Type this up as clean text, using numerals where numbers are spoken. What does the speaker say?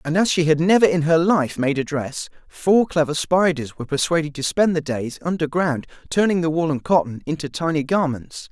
And as she had never in her life made a dress, 4 clever spiders were persuaded to spend the days underground, turning the wool and cotton into tiny garments.